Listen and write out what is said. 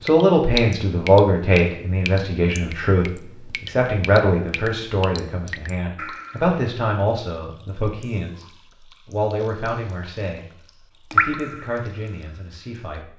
So little pains do the vulgar take in the investigation of truth, accepting readily the first story that comes to hand. About this time also the Phocians, while they were founding Marseilles, defeated the Carthaginians in a sea fight.